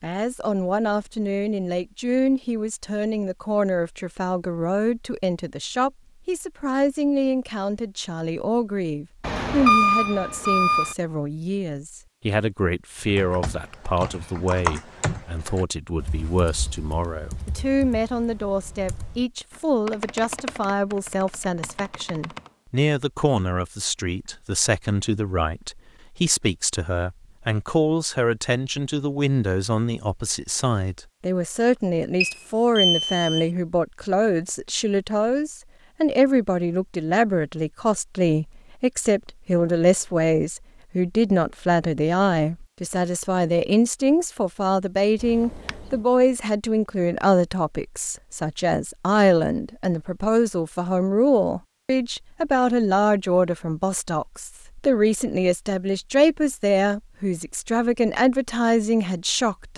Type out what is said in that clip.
as on one afternoon in late June he was turning the corner of Trafalgar Road to enter the shop, he surprisingly encountered Charlie Orgreave, whom he had not seen for several years. He had a great fear of that part of the way, and thought it would be worse tomorrow. The two met on the doorstep, each full of a justifiable self-satisfaction. Near the corner of the street, the second to the right, he speaks to her, and calls her attention to the windows on the opposite side. There were certainly at least 4 in the family who bought clothes at Shillitoe's, and everybody looked elaborately costly, except Hilda Lessways, who did not flatter the eye. To satisfy their instincts for father baiting, the boys had to include other topics, such as Ireland and the proposal for Home Rule, about a large order from Bostocks, the recently established drapers there, whose extravagant advertising had shocked